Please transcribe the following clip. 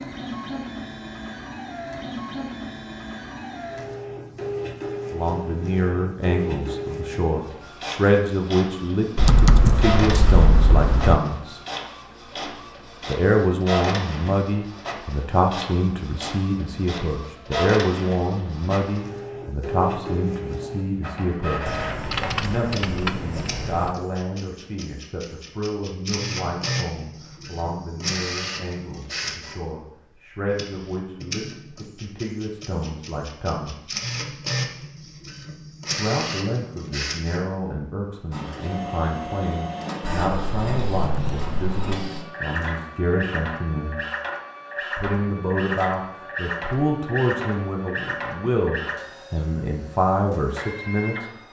along the nearer angles of the shore, threads of which licked the contiguous stones like tongues. The air was warm and muggy, and the top seemed to recede as he approached. Nothing moved him in sky, land, or sea except the frill of milk-white foam along the nearer angles of the shore, shreds of which licked the contiguous stones like tongues. Throughout the length of this narrow and irksome inclined plane, not a sign of life was visible on this garish afternoon. Putting the boat about, it pulled towards him with a will, and in 5 or 6 minutes